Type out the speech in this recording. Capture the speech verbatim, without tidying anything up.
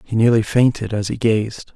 He nearly fainted as he gazed.